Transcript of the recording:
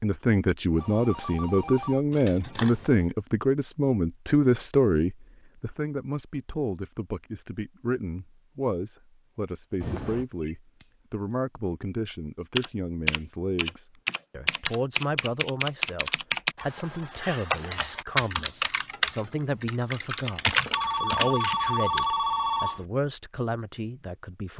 And the thing that you would not have seen about this young man, and the thing of the greatest moment to this story, the thing that must be told if the book is to be written, was, let us face it bravely, the remarkable condition of this young man's legs. Towards my brother or myself, had something terrible in its calmness, something that we never forgot, and always dreaded, as the worst calamity that could befall.